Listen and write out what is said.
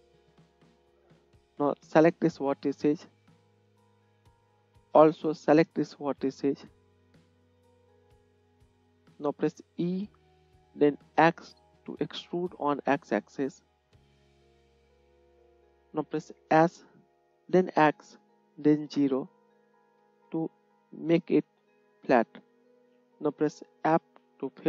Now select this vertices. Also select this vertices. Now press E, then X to extrude on X-axis. Now press S, then X, then 0 to make it flat. Now press F to fill.